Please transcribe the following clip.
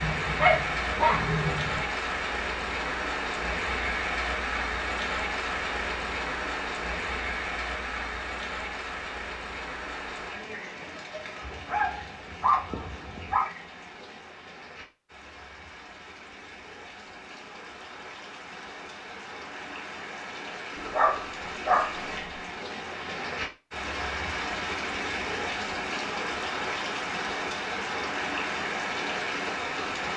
(no speech)